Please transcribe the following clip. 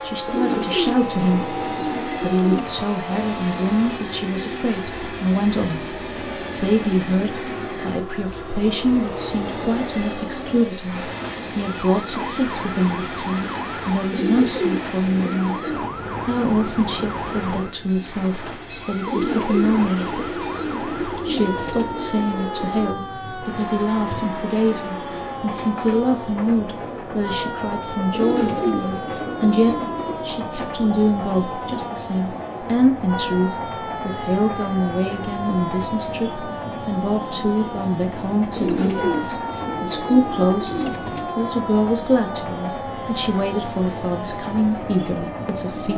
She started to shout to him, but he looked so haggard and grim that she was afraid and went on, vaguely hurt by a preoccupation that seemed quite to have excluded her. He had brought success with him this time, and there was no sleep for him that night. How often she had said that to herself, that it would happen no more. She had stopped saying it to Hale, because he laughed and forgave her, and seemed to love her mood, whether she cried from joy or anger. And yet, she kept on doing both, just the same. And, in truth, with Hale going away again on a business trip, and Bob too gone back home to the Bluebirds, and school closed, the little girl was glad to go, and she waited for her father's coming eagerly. Lots of